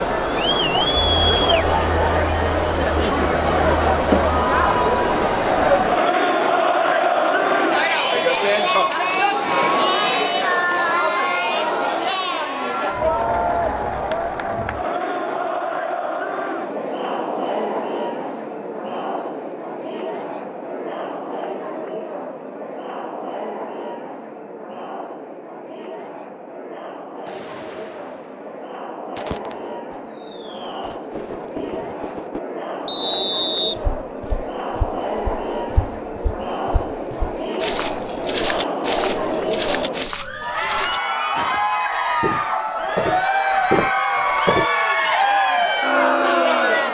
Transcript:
(no speech)